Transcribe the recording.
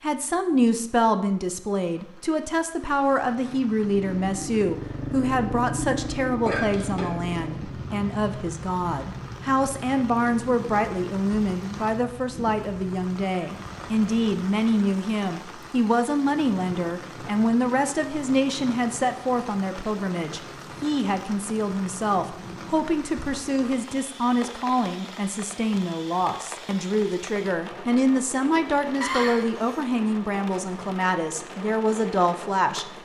Had some new spell been displayed to attest the power of the Hebrew leader Mesu, who had brought such terrible plagues on the land, and of his God? House and barns were brightly illumined by the first light of the young day. Indeed, many knew him. He was a money-lender, and when the rest of his nation had set forth on their pilgrimage, he had concealed himself, hoping to pursue his dishonest calling and sustain no loss, and drew the trigger. And in the semi-darkness below the overhanging brambles and clematis, there was a dull flash,